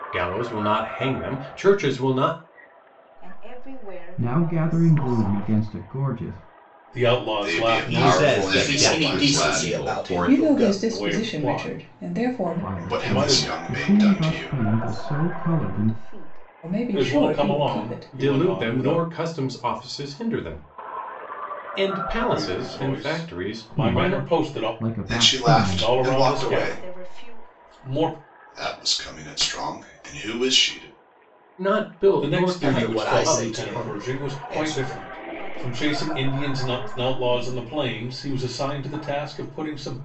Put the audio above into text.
Gallows will not hang them. Churches will not. And everywhere. Now gathering gloom against a gorgeous. The outlaws laugh. He says there's any decency about him. You know his disposition, Richard, and therefore. What has this young maid done to you? So colored and or maybe sure come along. Delude them, nor customs offices hinder them. And palaces and factories. My men are posted up. Like then she laughed all and walked away. More. That was coming in strong. And who is she? Not Bill. The next thing what I say to him was quite different. From chasing Indians and outlaws in the plains, he was assigned to the task of putting some